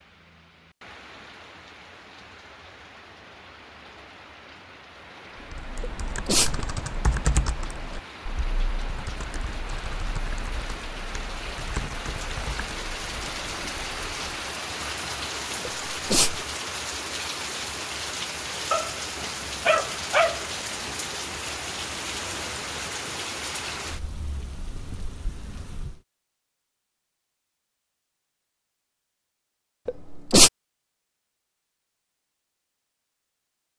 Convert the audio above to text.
(no speech)